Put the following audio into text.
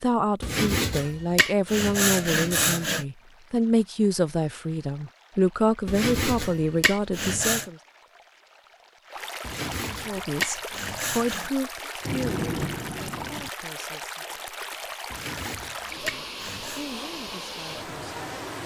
Thou art free today, like every young noble in the country, and make use of thy freedom. Lecoq very properly regarded the circumstance, for it proved clearly that